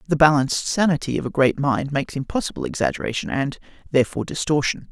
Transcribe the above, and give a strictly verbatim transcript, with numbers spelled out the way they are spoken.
The balanced sanity of a great mind makes impossible exaggeration and, therefore, distortion.